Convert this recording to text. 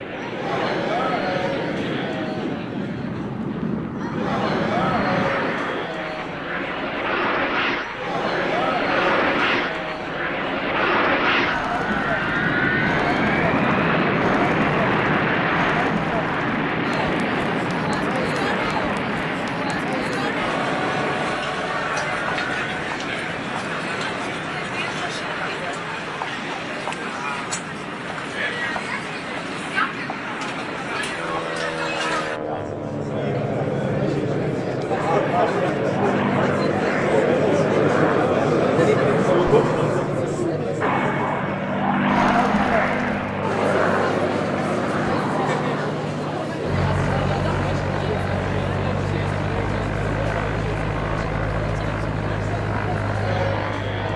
(no speech)